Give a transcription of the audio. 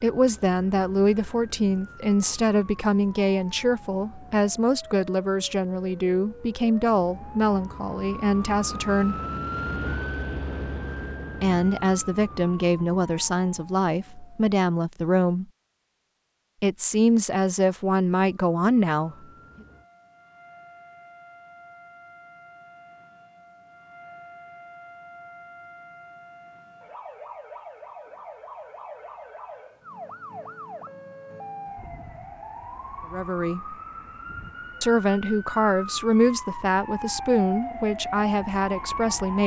It was then that Louis XIV, instead of becoming gay and cheerful, as most good livers generally do, became dull, melancholy, and taciturn. And as the victim gave no other signs of life, Madame left the room. It seems as if one might go on now. Reverie. Servant who carves removes the fat with a spoon, which I have had expressly made.